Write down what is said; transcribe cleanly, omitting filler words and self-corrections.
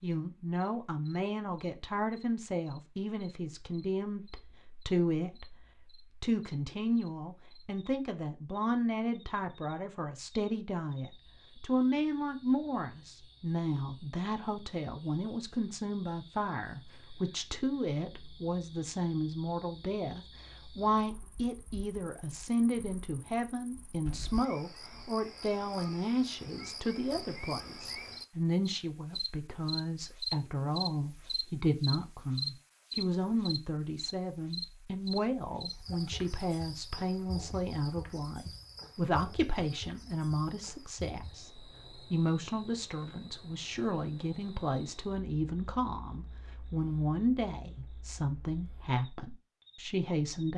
You know, a man will get tired of himself, even if he's condemned to it, too continual, and think of that blonde-netted typewriter for a steady diet. To a man like Morris. Now, that hotel, when it was consumed by fire, which to it was the same as mortal death, why, it either ascended into heaven in smoke, or it fell in ashes to the other place. And then she wept because, after all, he did not cry. He was only 37, and well, when she passed painlessly out of life. With occupation and a modest success, emotional disturbance was surely giving place to an even calm, when one day something happened. She hastened